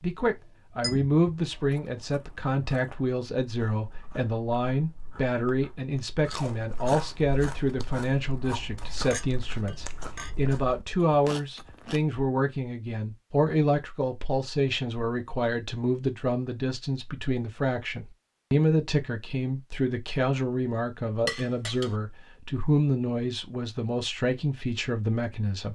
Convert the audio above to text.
Be quick! I removed the spring and set the contact wheels at 0, and the line, battery, and inspecting men all scattered through the financial district to set the instruments. In about 2 hours, things were working again. 4 electrical pulsations were required to move the drum the distance between the fraction. The name of the ticker came through the casual remark of an observer to whom the noise was the most striking feature of the mechanism.